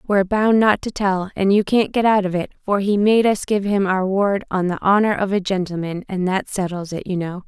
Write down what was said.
we're bound not to tell, and you can't get out of it, for he made us give him our word on the honor of a gentleman, and that settles it, you know.